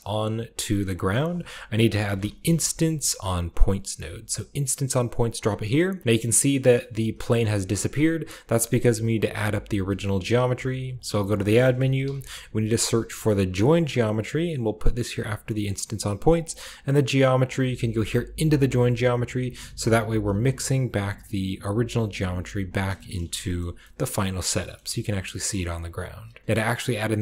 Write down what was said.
onto the ground, I need to have the instance on points node. So instance on points, drop it here. Now you can see that the plane has disappeared. That's because we need to add up the original geometry. So I'll go to the add menu. We need to search for the join geometry, and we'll put this here after the instance on points, and the geometry can go here into the join geometry. So that way we're mixing back the original geometry back into the final setup. So you can actually see it on the ground. Now to actually add in